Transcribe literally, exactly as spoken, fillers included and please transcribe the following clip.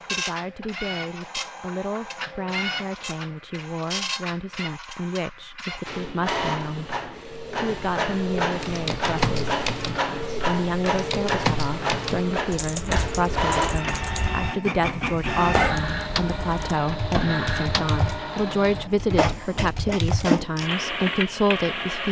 He desired to be buried with a little brown hair chain which he wore round his neck, and which, if the truth must be known, he had got from the miller's maid, Brussels. When the young widow's hair was cut off, during the fever which prostrated her, after the death of George Osborne on the plateau at Mount Saint John, little George visited her captivity sometimes, and consoled it with